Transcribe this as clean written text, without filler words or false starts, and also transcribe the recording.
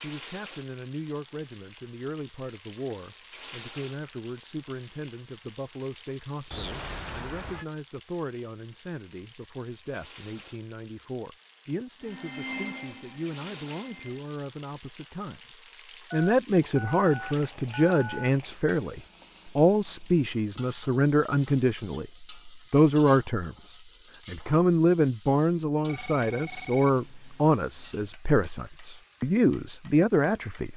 He was captain in a New York regiment in the early part of the war and became afterwards superintendent of the Buffalo State Hospital and a recognized authority on insanity before his death in 1894. The instincts of the species that you and I belong to are of an opposite kind, and that makes it hard for us to judge ants fairly. All species must surrender unconditionally. Those are our terms, and come and live in barns alongside us or on us as parasites. Use the other atrophies.